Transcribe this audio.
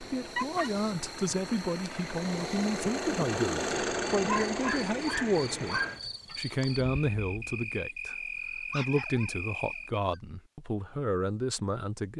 Yet why does everybody keep on making me think that I do it? Why do they behave towards me? She came down the hill to the gate and looked into the hot garden. Her and this man together.